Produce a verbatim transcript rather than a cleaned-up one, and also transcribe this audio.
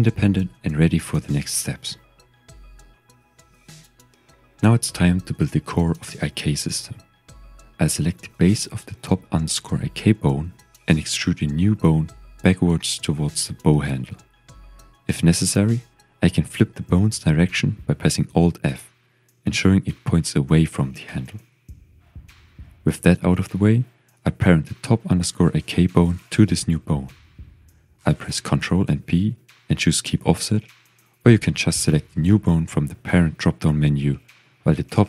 independent and ready for the next steps. Now it's time to build the core of the I K system. I'll select the base of the top underscore I K bone and extrude a new bone backwards towards the bow handle. If necessary, I can flip the bone's direction by pressing Alt F, ensuring it points away from the handle. With that out of the way, I parent the top underscore I K bone to this new bone. I'll press Ctrl and P and choose Keep Offset, or you can just select the new bone from the parent drop-down menu while the top